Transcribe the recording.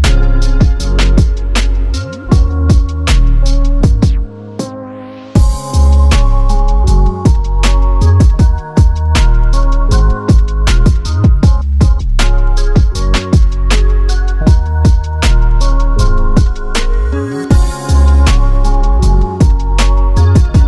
(no speech)